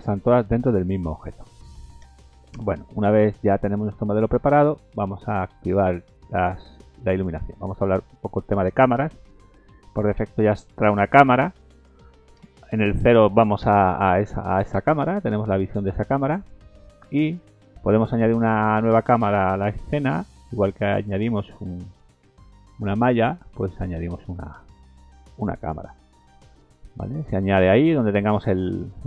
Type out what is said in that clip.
Están todas dentro del mismo objeto. Bueno, una vez ya tenemos nuestro modelo preparado, vamos a activar la iluminación. Vamos a hablar un poco del tema de cámaras. Por defecto ya trae una cámara. En el 0 vamos a esa cámara, tenemos la visión de esa cámara y podemos añadir una nueva cámara a la escena, igual que añadimos una malla, pues añadimos una cámara. ¿Vale? Se añade ahí donde tengamos